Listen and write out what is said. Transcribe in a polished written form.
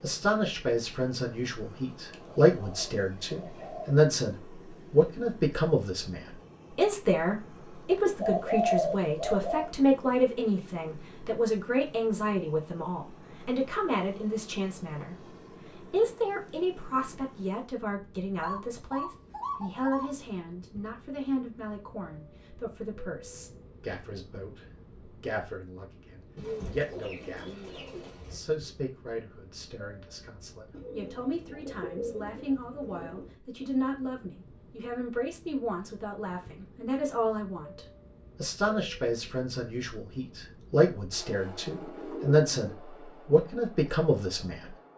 Astonished by his friend's unusual heat, Lightwood stared too, and then said, "What can have become of this man?" "Is there?" It was the good creature's way to affect to make light of anything that was a great anxiety with them all, and to come at it in this chance manner. "Is there any prospect yet of our getting out of this place?" And he held out his hand, not for the hand of Malicorne, but for the purse. Gaffer's boat. Gaffer in luck again. Yet no Gaffer. So spake Riderhood, staring disconsolate. "You have told me 3 times, laughing all the while, that you did not love me. You have embraced me once without laughing, and that is all I want." Astonished by his friend's unusual heat, Lightwood stared too, and then said, "What can have become of this man?"